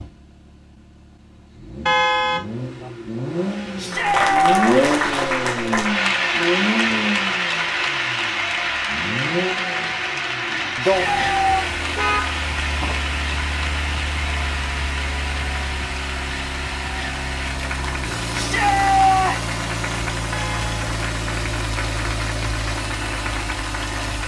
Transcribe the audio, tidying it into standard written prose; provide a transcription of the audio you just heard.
(no speech)